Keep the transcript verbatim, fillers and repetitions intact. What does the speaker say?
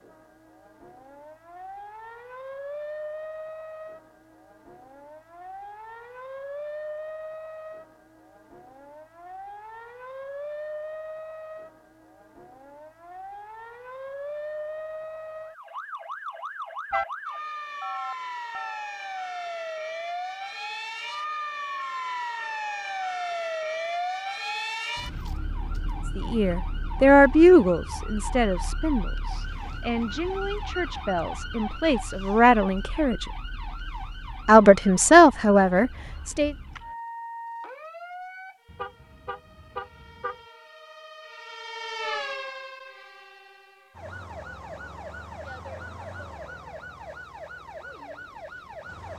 The ear, there are bugles instead of spindles, and jingling church bells in place of rattling carriages. Albert himself, however, states